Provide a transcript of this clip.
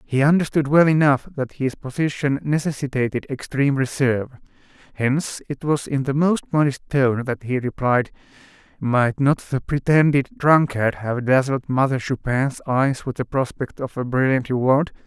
He understood well enough that his position necessitated extreme reserve. Hence, it was in the most modest tone that he replied, "Might not the pretended drunkard have dazzled Mother Chupin's eyes with the prospect of a brilliant reward?